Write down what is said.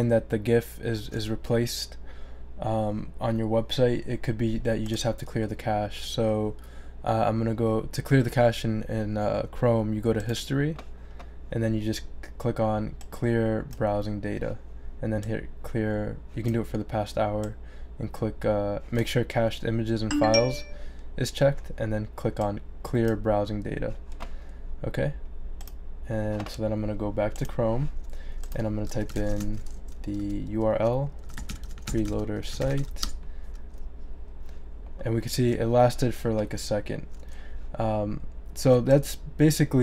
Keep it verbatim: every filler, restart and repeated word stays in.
and that the GIF is, is replaced um, on your website, it could be that you just have to clear the cache. So uh, I'm gonna go to clear the cache in, in uh, Chrome. You go to history, and then you just click on clear browsing data, and then hit clear. You can do it for the past hour, and click uh, make sure cached images and files is checked, and then click on clear browsing data. Okay, and so then I'm gonna go back to Chrome, and I'm gonna type in the U R L preloader site, and we can see it lasted for like a second. Um, so that's basically